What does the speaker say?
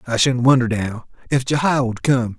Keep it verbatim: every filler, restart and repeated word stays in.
I shouldn't wonder now if Jehiel would come